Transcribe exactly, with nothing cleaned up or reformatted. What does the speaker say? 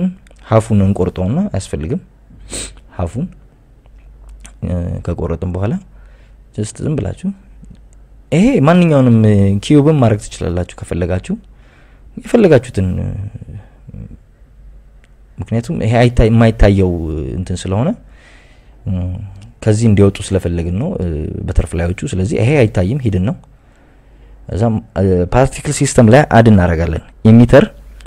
ሀፉን እንቆርጠውና አያስፈልግም ሀፉን ከቆረጥን በኋላ just ዝም ብላችሁ ይሄ ማንኛውንም ኪዩብን ማድረግ ትችላላችሁ ከፈለጋችሁ ይፈልጋችሁትን ምክንያቱም ይሄ አይታይ የማይታየው እንትን ስለሆነ ከዚህ እንዲወጡ ስለፈለግን ነው በተርፍላዮቹ ስለዚህ ይሄ አይታይም ሂድን ነው እዛም ፓርቲክል ሲስተም ላይ አድ እናረጋለን ኢሚተር